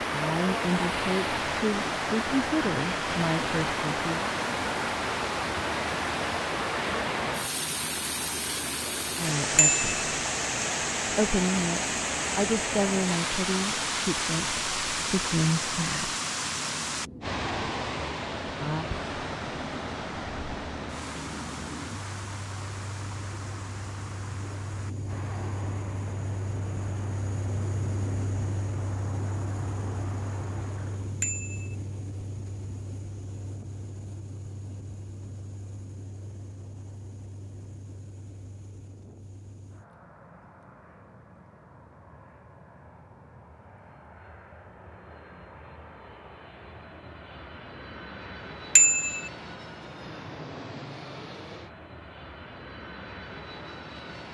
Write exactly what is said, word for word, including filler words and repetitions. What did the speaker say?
I undertake to reconsider my first wishes. I exit. Opening it, I discover my pretty, secret, secret cat. Ah.